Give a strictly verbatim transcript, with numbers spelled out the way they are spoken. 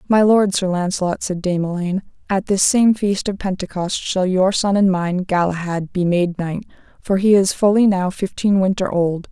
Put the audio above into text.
"My lord Sir Launcelot," said Dame Elaine, "at this same feast of Pentecost shall your son and mine, Galahad, be made knight, for he is fully now fifteen winter old,